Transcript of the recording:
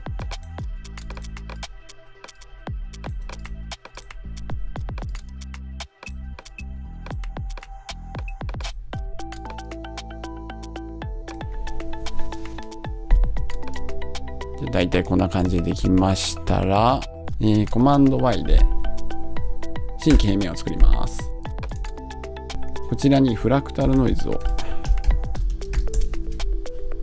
だいたいこんな感じでできましたら、コマンド Y で新規平面を作ります。こちらにフラクタルノイズを